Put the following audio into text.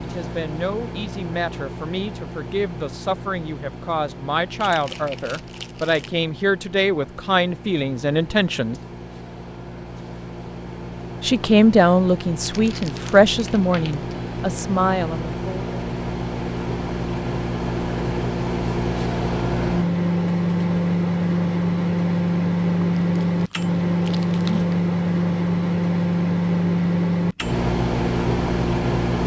It has been no easy matter for me to forgive the suffering you have caused my child, Arthur, but I came here today with kind feelings and intentions. She came down looking sweet and fresh as the morning, a smile on the full.